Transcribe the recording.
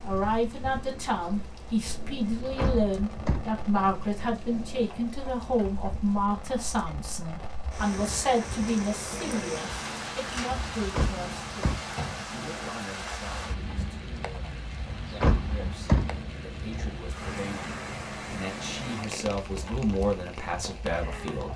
Arriving at the town, he speedily learned that Margaret had been taken to the home of Martha Sampson and was said to be in a serious, if not dangerous state. That hatred was prevailing, and that she herself was little more than a passive battlefield